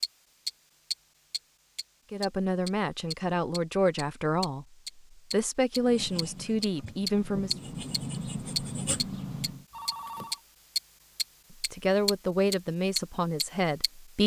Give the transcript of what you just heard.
Get up another match and cut out Lord George after all. This speculation was too deep even for Mr. Together with the weight of the mace upon his head,